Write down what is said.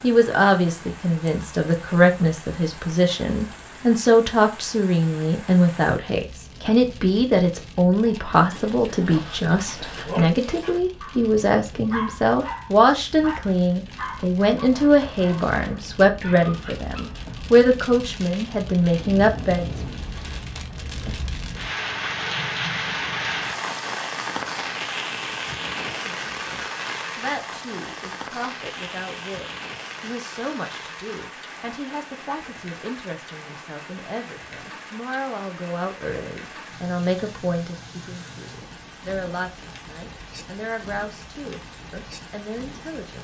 He was obviously convinced of the correctness of his position, and so talked serenely and without haste. "Can it be that it's only possible to be just negatively?" he was asking himself. Washed and clean, they went into a hay barn swept ready for them, where the coachman had been making up beds. That, too, is profit without work. He has so much to do, and he has the faculty of interesting himself in everything. Tomorrow I'll go out early, and I'll make a point of keeping cool. There are lots this night, and there are grouse too, and they're intelligent.